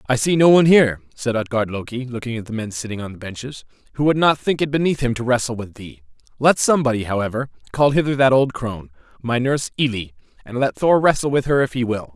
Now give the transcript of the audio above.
"I see no one here," said Utgard-Loki, looking at the men sitting on the benches, "who would not think it beneath him to wrestle with thee. Let somebody, however, call hither that old crone, my nurse Ili, and let Thor wrestle with her if he will."